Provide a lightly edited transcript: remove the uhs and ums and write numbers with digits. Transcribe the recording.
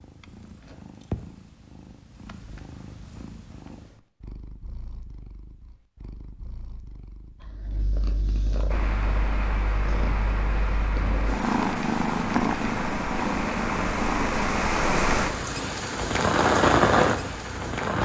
(no speech)